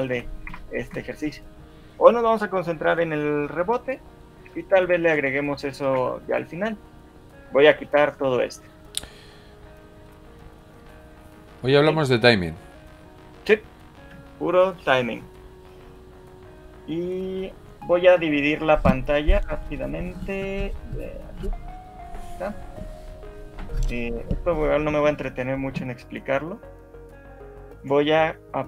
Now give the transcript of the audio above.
de este ejercicio. Hoy nos vamos a concentrar en el rebote y tal vez le agreguemos eso ya al final. Voy a quitar todo esto. Hoy hablamos de timing. Sí, puro timing. Y voy a dividir la pantalla rápidamente. Aquí está. Esto no me voy a entretener mucho en explicarlo. Voy a